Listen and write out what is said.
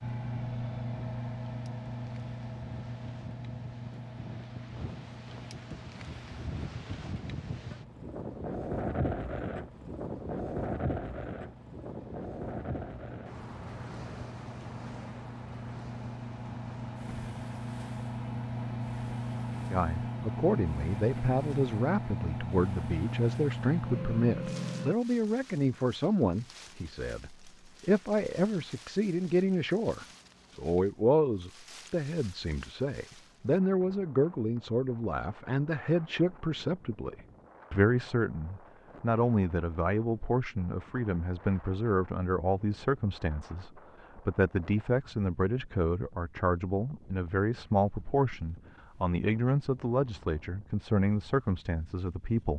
Accordingly, they paddled as rapidly toward the beach as their strength would permit. "There'll be a reckoning for someone," he said, "if I ever succeed in getting ashore." "So it was," the head seemed to say. Then there was a gurgling sort of laugh, and the head shook perceptibly. "Very certain, not only that a valuable portion of freedom has been preserved under all these circumstances, but that the defects in the British Code are chargeable in a very small proportion on the ignorance of the legislature concerning the circumstances of the people.